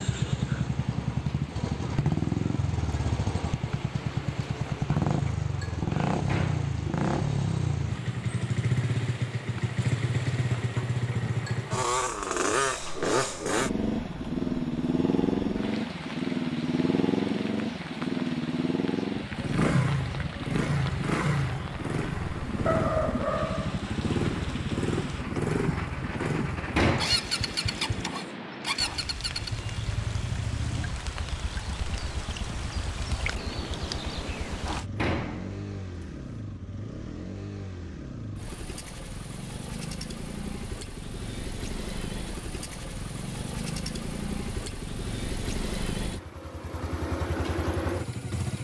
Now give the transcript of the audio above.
(no speech)